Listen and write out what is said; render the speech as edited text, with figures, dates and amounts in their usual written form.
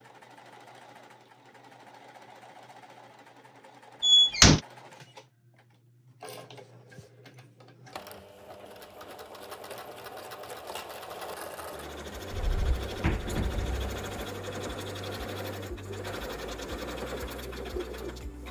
(no speech)